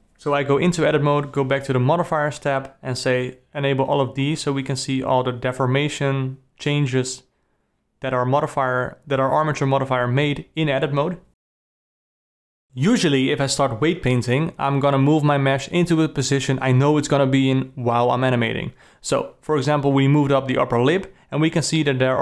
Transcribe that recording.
So I go into edit mode, go back to the modifiers tab and say enable all of these so we can see all the deformation changes that our armature modifier made in edit mode. Usually if I start weight painting, I'm gonna move my mesh into a position I know it's gonna be in while I'm animating. So for example, we moved up the upper lip and we can see that there